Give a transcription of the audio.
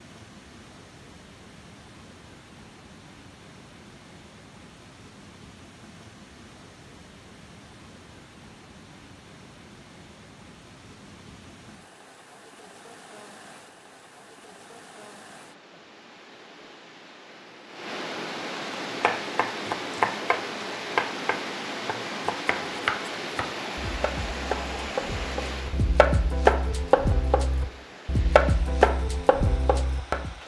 (no speech)